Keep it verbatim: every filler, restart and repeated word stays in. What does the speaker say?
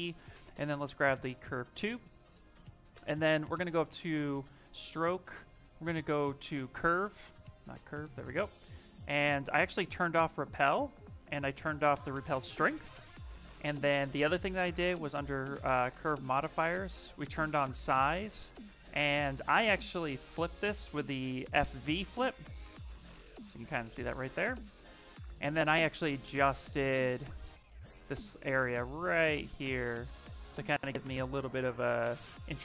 and then let's grab the curve two. And then we're going to go up to stroke. We're going to go to curve, not curve, there we go. And I actually turned off repel, and I turned off the repel strength. And then the other thing that I did was under uh, curve modifiers, we turned on size. And I actually flipped this with the F V flip. You can kind of see that right there. And then I actually adjusted this area right here to kind of give me a little bit of a